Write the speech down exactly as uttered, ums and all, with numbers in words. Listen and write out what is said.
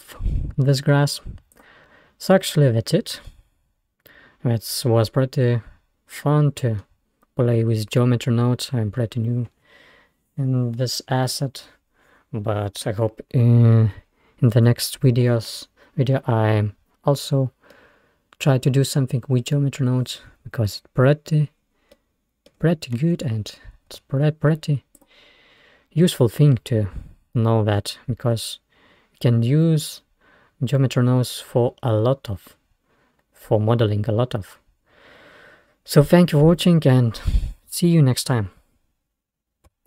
this grass. So actually that's it. It was pretty fun to play with geometry nodes. I'm pretty new in this asset, but I hope in, in the next videos video I also try to do something with geometry nodes, because it's pretty pretty good and it's pretty pretty useful thing to know that, because you can use geometry nodes for a lot of for modeling a lot of. So thank you for watching and see you next time.